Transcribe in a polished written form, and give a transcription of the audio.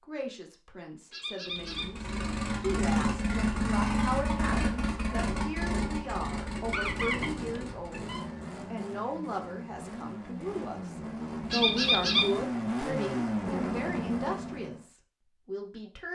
"Gracious Prince," said the maidens, "do ask how it happens that here we are, over 30 years old, and no lover has come to woo us, though we are good, pretty, and very industrious." "We'll be